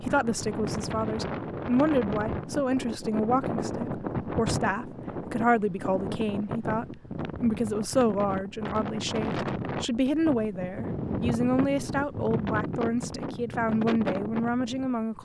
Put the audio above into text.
He thought the stick was his father's, and wondered why so interesting a walking stick, or staff, it could hardly be called a cane, he thought, and because it was so large and oddly shaped, should be hidden away there, using only a stout old blackthorn stick he had found one day when rummaging among a